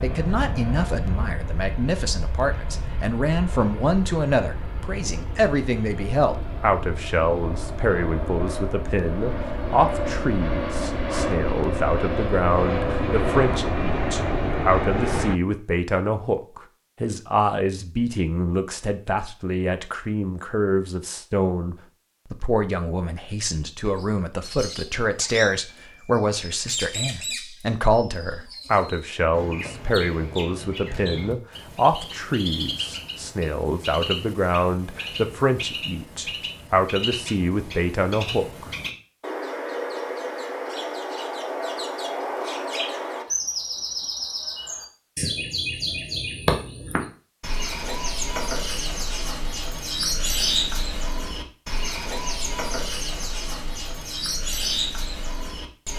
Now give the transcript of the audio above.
They could not enough admire the magnificent apartments, and ran from one to another, praising everything they beheld. Out of shells, periwinkles with a pin, off trees, snails out of the ground, the French eat, out of the sea with bait on a hook. His eyes, beating, look steadfastly at cream curves of stone. The poor young woman hastened to a room at the foot of the turret stairs, where was her sister Anne, and called to her. Out of shells, periwinkles with a pin, off trees, snails out of the ground, the French eat, out of the sea with bait on a hook.